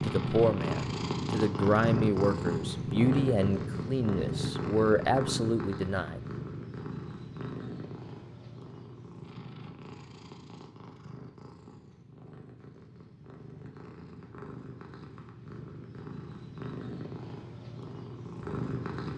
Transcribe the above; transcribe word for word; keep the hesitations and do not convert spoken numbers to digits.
to the poor man, to the grimy workers, beauty and cleanness were absolutely denied.